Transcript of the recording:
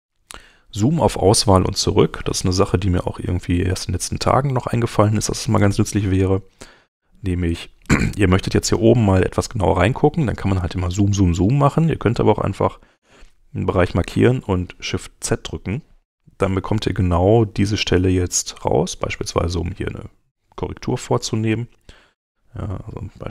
Zoom auf Auswahl und zurück. Das ist eine Sache, die mir auch irgendwie erst in den letzten Tagen noch eingefallen ist, dass es mal ganz nützlich wäre. Nämlich, ihr möchtet jetzt hier oben mal etwas genauer reingucken, dann kann man halt immer Zoom, Zoom, Zoom machen. Ihr könnt aber auch einfach einen Bereich markieren und Shift-Z drücken. Dann bekommt ihr genau diese Stelle jetzt raus, beispielsweise um hier eine Korrektur vorzunehmen. Ja, also